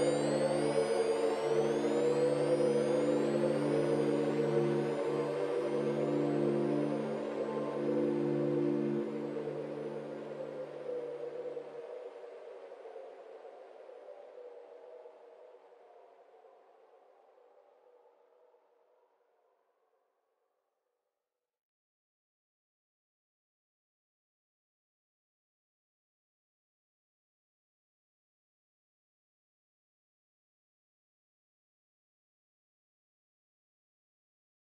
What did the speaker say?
(no speech)